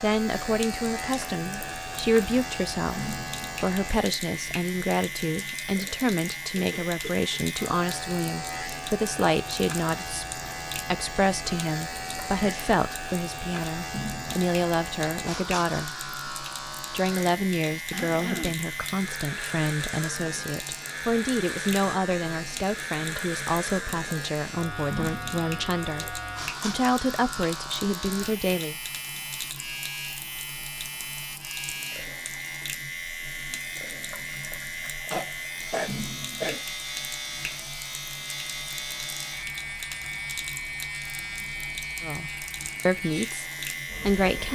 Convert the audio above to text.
Then, according to her custom, she rebuked herself for her pettishness and ingratitude, and determined to make a reparation to honest William for the slight she had not expressed to him, but had felt for his piano. Amelia loved her like a daughter. During 11 years, the girl had been her constant friend and associate, for indeed it was no other than our stout friend who was also a passenger on board the Ramchunder. From childhood upwards, she had been with her daily. Served meats and great